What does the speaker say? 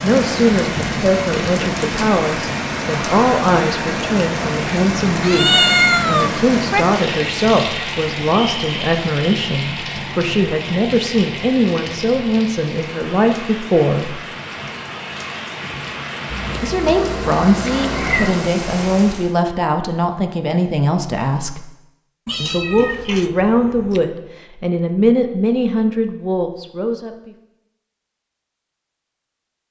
No sooner had Ferko entered the palace than all eyes were turned on the handsome youth, and the king's daughter herself was lost in admiration, for she had never seen anyone so handsome in her life before. "Is your name Phronsie?" put in Dick, unwilling to be left out and not thinking of anything else to ask. The wolf flew round the wood, and in a minute many hundred wolves rose up before